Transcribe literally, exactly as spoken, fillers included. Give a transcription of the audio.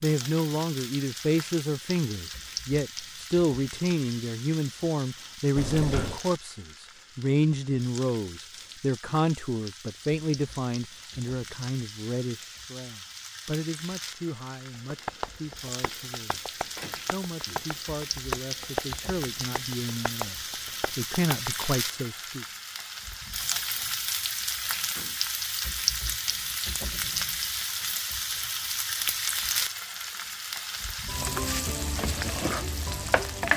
They have no longer either faces or fingers, yet still retaining their human form, they resemble corpses, ranged in rows, their contours but faintly defined under a kind of reddish shroud. But it is much too high and much too far to the left. So much too far to the left that they surely cannot be aiming left. They cannot be quite so steep.